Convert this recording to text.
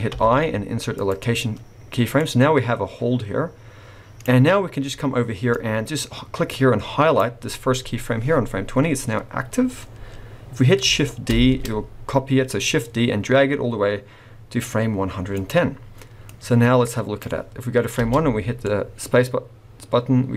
hit I and insert a location keyframe. So now we have a hold here. And now we can just come over here and just click here and highlight this first keyframe here on frame 20. It's now active. If we hit Shift D, it will copy it. So Shift D and drag it all the way to frame 110. So now let's have a look at that. If we go to frame 1 and we hit the space button,